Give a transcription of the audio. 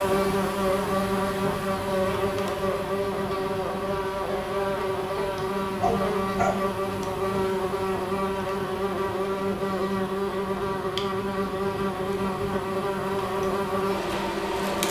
(no speech)